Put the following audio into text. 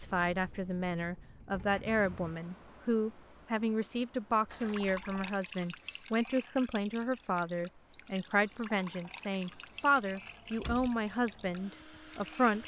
satisfied after the manner of that Arab woman, who, having received a box on the ear from her husband, went to complain to her father, and cried for vengeance, saying, "Father, you owe my husband affront